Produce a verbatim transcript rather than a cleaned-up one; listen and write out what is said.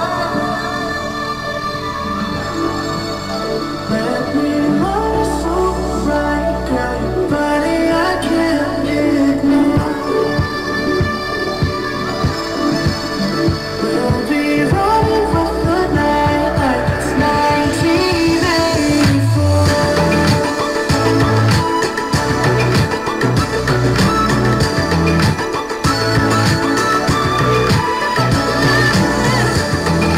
(no speech)